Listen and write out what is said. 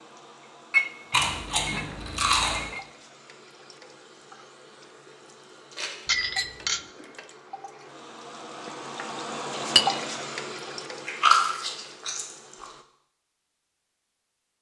(no speech)